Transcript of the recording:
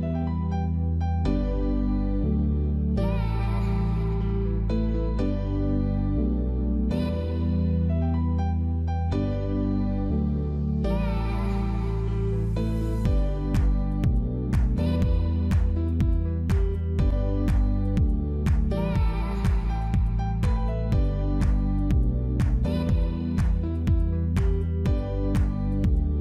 (no speech)